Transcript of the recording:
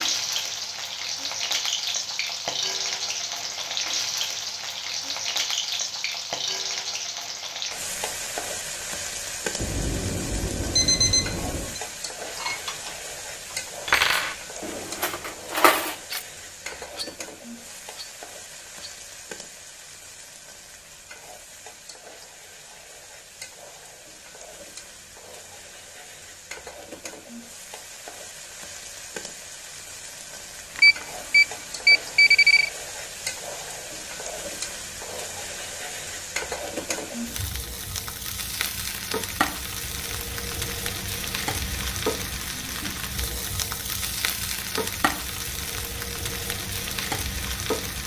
(no speech)